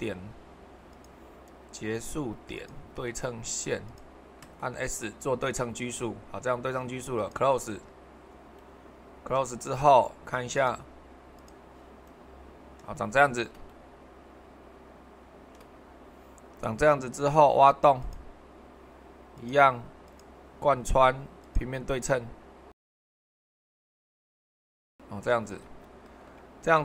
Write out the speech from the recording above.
点结束点对称线，按 S 做对称居数。好，这样对称居数了 ，close 之后看一下，好，长这样子。长这样子之后挖洞，一样贯穿平面对称。哦，这样子。